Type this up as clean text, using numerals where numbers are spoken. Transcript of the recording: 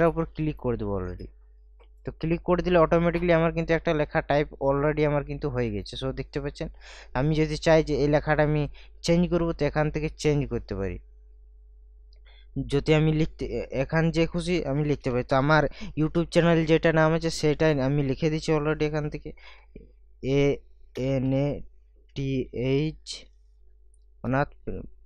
এর উপর ক্লিক করে দেব অলরেডি। তো ক্লিক করে দিলে অটোমেটিকলি আমার কিন্তু একটা লেখা টাইপ অলরেডি আমার কিন্তু হয়ে গেছে। সো দেখতে পাচ্ছেন, আমি যদি চাই যে এই লেখাটা আমি চেঞ্জ করব তো এখান থেকে চেঞ্জ করতে পারি। যদি আমি লিখতে এখান যে খুশি আমি লিখতে পারি। তো আমার ইউটিউব চ্যানেল যেটা নাম আছে সেটাই আমি লিখে দিচ্ছি অলরেডি এখান থেকে ANATH অনাথ